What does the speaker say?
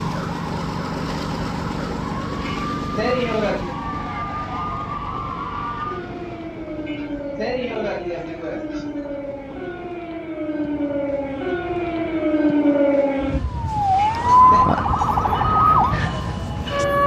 Serio, gracias. Serio, gracias, mi cuerpo.